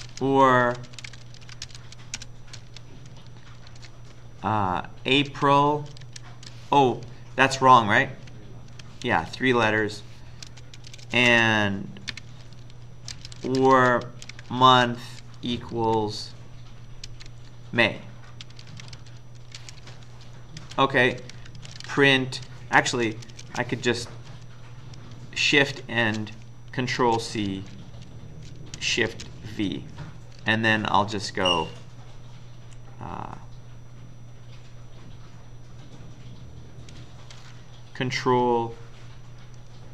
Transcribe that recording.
for April. Oh, that's wrong, right? Yeah, 3 letters. And or month equals May. Okay, print. Actually, I could just Shift and Control C, Shift V, and then I'll just go Control